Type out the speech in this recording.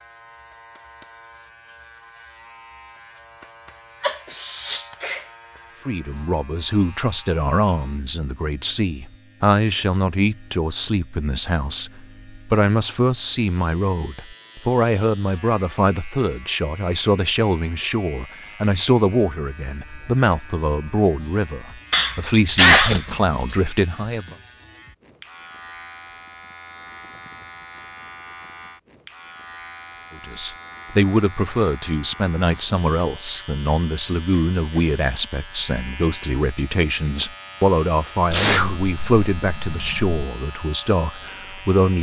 Freedom robbers who trusted our arms in the great sea. I shall not eat or sleep in this house, but I must first see my road. For I heard my brother fire the third shot, I saw the shelving shore, and I saw the water again, the mouth of a broad river. A fleecy pink cloud drifted high above. They would have preferred to spend the night somewhere else than on this lagoon of weird aspects and ghostly reputations. Followed our fire, and we floated back to the shore that was dark, with only